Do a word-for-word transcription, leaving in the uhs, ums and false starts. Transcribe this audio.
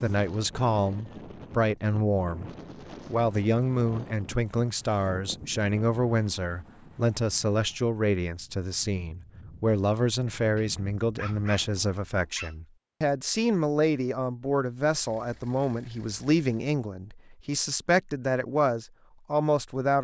The night was calm, bright and warm, while the young moon and twinkling stars, shining over Windsor, lent a celestial radiance to the scene, where lovers and fairies mingled in the meshes of affection. Had seen Milady on board a vessel at the moment he was leaving England, he suspected that it was, almost without